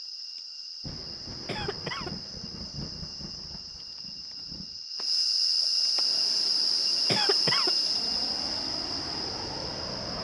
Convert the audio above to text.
(no speech)